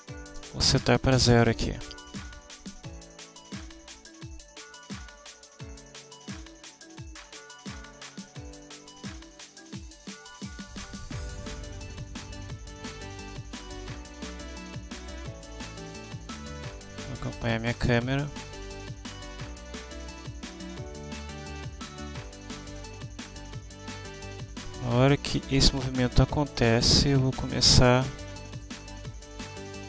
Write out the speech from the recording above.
Vou setar para 0 aqui. Vou acompanhar minha câmera. Na hora que esse movimento acontece, eu vou começar